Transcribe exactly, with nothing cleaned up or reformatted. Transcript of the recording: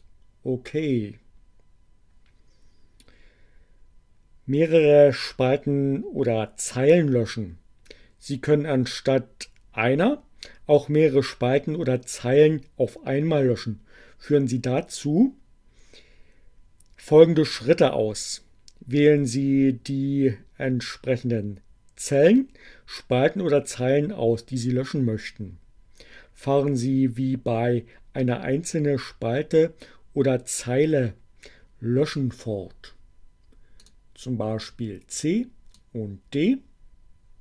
Okay. Mehrere Spalten oder Zeilen löschen. Sie können anstatt einer auch mehrere Spalten oder Zeilen auf einmal löschen. Führen Sie dazu folgende Schritte aus. Wählen Sie die entsprechenden Zellen, Spalten oder Zeilen aus, die Sie löschen möchten. Fahren Sie wie bei einer einzelnen Spalte oder Zeile löschen fort. Zum Beispiel C und D.